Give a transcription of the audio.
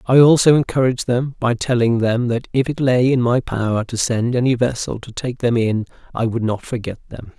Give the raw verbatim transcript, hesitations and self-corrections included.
I also encouraged them by telling them that if it lay in my power to send any vessel to take them in, I would not forget them.